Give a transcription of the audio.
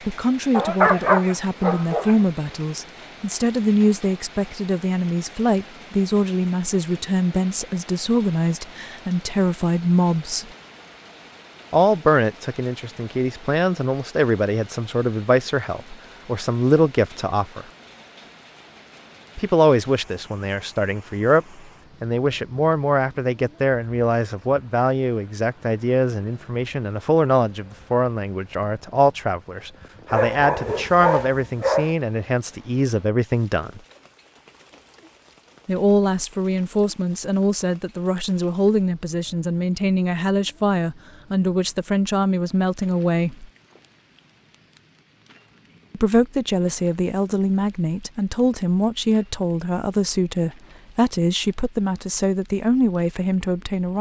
But contrary to what had always happened in their former battles, instead of the news they expected of the enemy's flight, these orderly masses returned thence as disorganized and terrified mobs. All Burnet took an interest in Katie's plans, and almost everybody had some sort of advice or help, or some little gift to offer. People always wish this when they are starting for Europe, and they wish it more and more after they get there and realize of what value exact ideas and information and a fuller knowledge of the foreign language are to all travelers, how they add to the charm of everything seen and enhance the ease of everything done. They all asked for reinforcements, and all said that the Russians were holding their positions and maintaining a hellish fire under which the French army was melting away. He provoked the jealousy of the elderly magnate and told him what she had told her other suitor. That is, she put the matter so that the only way for him to obtain a